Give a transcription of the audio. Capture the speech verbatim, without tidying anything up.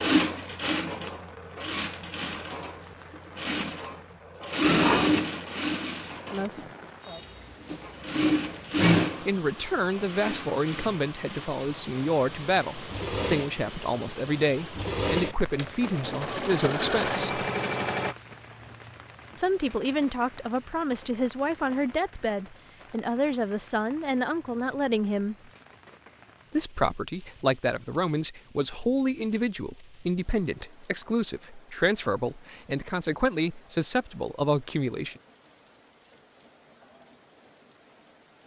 In return, the Vasfor incumbent had to follow the seigneur to battle, a thing which happened almost every day, and equip and feed himself at his own expense. Some people even talked of a promise to his wife on her deathbed, and others of the son and the uncle not letting him. This property, like that of the Romans, was wholly individual, independent, exclusive, transferable, and consequently susceptible of accumulation.